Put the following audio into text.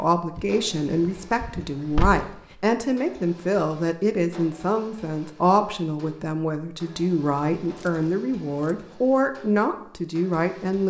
obligation and respect to doing right, and to make them feel that it is in some sense optional with them whether to do right and earn the reward, or not to do right and